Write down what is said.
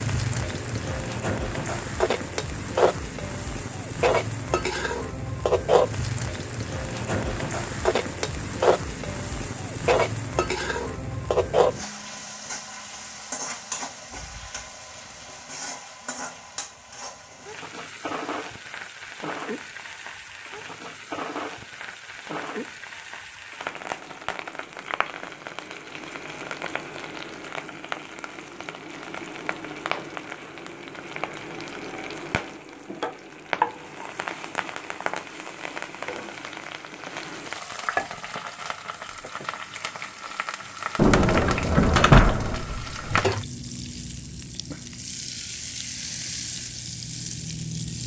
(no speech)